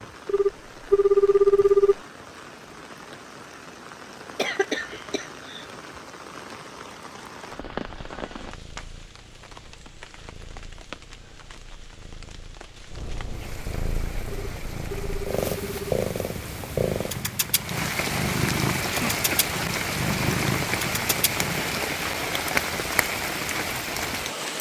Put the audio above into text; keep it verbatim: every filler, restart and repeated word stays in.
(no speech)